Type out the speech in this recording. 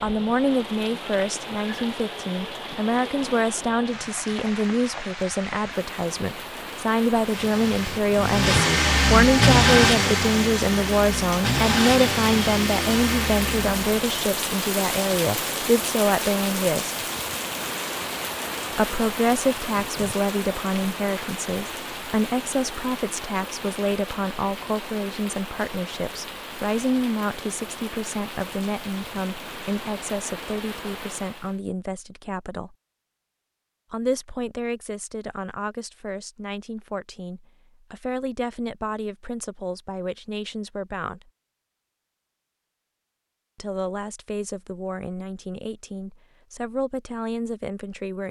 On the morning of May 1, 1915, Americans were astounded to see in the newspapers an advertisement, signed by the German Imperial Embassy, warning travelers of the dangers in the war zone and notifying them that any who ventured on British ships into that area did so at their own risk. A progressive tax was levied upon inheritances. An excess profits tax was laid upon all corporations and partnerships, rising the amount to 60% of the net income in excess of 33% on the invested capital. On this point there existed on August 1, 1914, a fairly definite body of principles by which nations were bound. Till the last phase of the war in 1918, several battalions of infantry were